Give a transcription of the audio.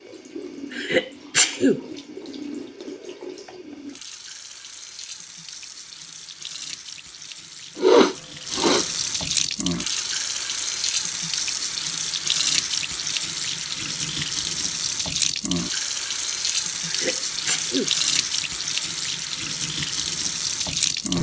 (no speech)